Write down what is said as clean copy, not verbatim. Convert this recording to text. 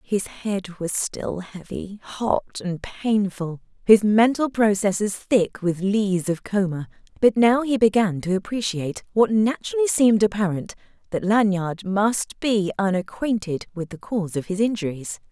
His head was still heavy, hot and painful, his mental processes thick with lees of coma. But now he began to appreciate what naturally seemed apparent, that Lanyard must be unacquainted with the cause of his injuries.